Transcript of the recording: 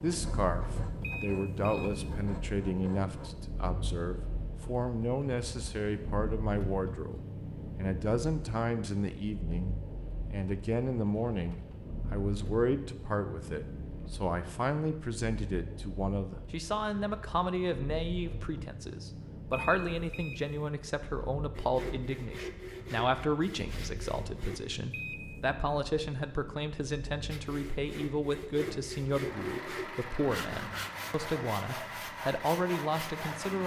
This scarf, they were doubtless penetrating enough to observe, formed no necessary part of my wardrobe, and a dozen times in the evening, and again in the morning, I was worried to part with it, so I finally presented it to one of them. She saw in them a comedy of naive pretenses, but hardly anything genuine except her own appalled indignation. Now, after reaching his exalted position, that politician had proclaimed his intention to repay evil with good to Senor Blue, the poor man. Costaguana had already lost a considerable